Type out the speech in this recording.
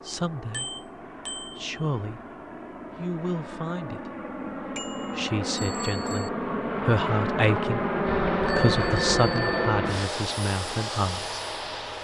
Someday, surely, you will find it, she said gently, her heart aching because of the sudden hardening of his mouth and eyes.